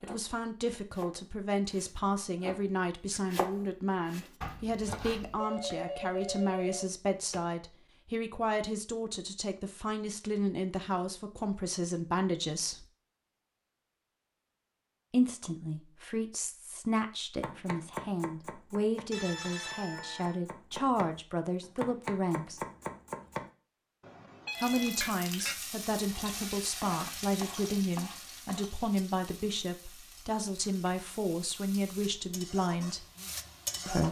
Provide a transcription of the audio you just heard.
It was found difficult to prevent his passing every night beside the wounded man. He had his big armchair carried to Marius's bedside. He required his daughter to take the finest linen in the house for compresses and bandages. Instantly, Fritz snatched it from his hand, waved it over his head, shouted, "Charge, brothers, fill up the ranks." How many times had that implacable spark lighted within him, and upon him by the bishop, dazzled him by force when he had wished to be blind?